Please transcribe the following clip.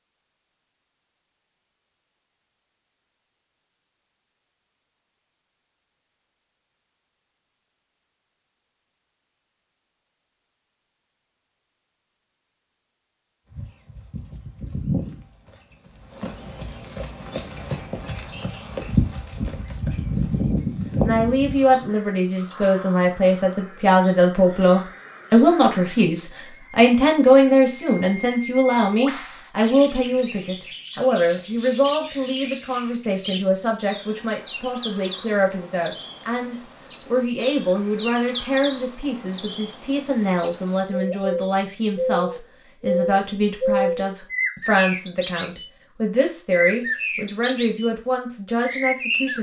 And I leave you at liberty to dispose of my place at the Piazza del Popolo. I will not refuse. I intend going there soon, and since you allow me, I will pay you a visit. However, he resolved to lead the conversation to a subject which might possibly clear up his doubts, and, were he able, he would rather tear him to pieces with his teeth and nails than let him enjoy the life he himself is about to be deprived of. France, said the Count, with this theory, which renders you at once judge and executioner